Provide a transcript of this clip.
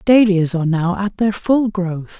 Dahlias are now at their full growth.